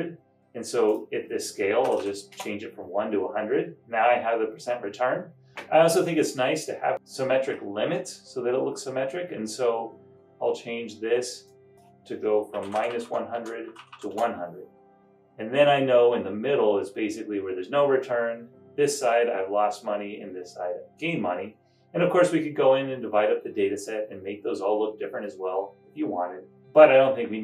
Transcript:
And so at this scale, I'll just change it from 1 to 100. Now I have the percent return. I also think it's nice to have symmetric limits so that it looks symmetric. And so I'll change this to go from -100 to 100. And then I know in the middle is basically where there's no return. This side I've lost money and this side I've gained money. And of course we could go in and divide up the data set and make those all look different as well if you wanted. But I don't think we